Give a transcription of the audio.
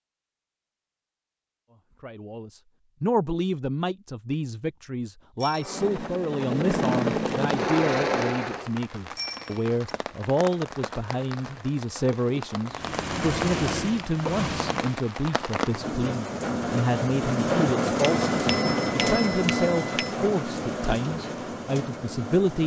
cried Wallace, "nor believe the might of these victories lies so thoroughly on this arm that I dare outrage its maker." Aware of all that was behind these asseverations, for she had deceived him once into a belief of this plea, and had made him feel its falsity, he found himself forced at times, out of the civility